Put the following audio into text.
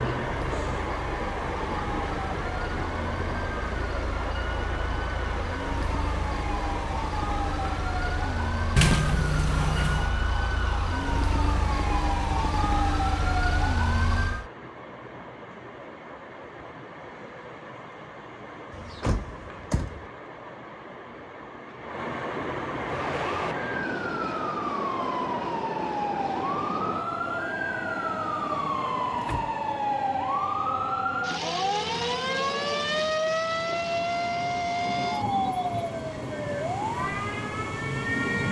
(no speech)